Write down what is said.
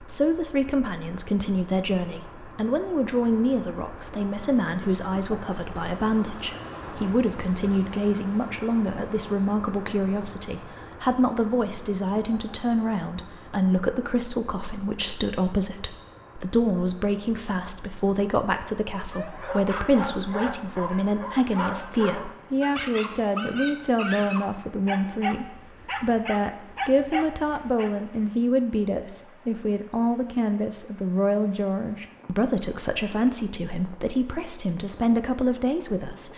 So the three companions continued their journey, and when they were drawing near the rocks they met a man whose eyes were covered by a bandage. He would have continued gazing much longer at this remarkable curiosity, had not the voice desired him to turn round and look at the crystal coffin which stood opposite. The dawn was breaking fast before they got back to the castle, where the prince was waiting for them in an agony of fear. He afterwards said that we'd sell well enough for the one free, but that give him a top bowling and he would beat us if we had all the canvas of the Royal George. My brother took such a fancy to him that he pressed him to spend a couple of days with us,